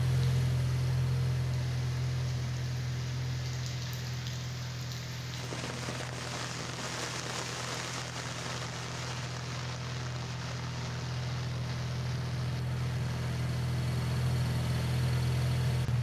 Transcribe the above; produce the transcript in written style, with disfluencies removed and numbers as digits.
(no speech)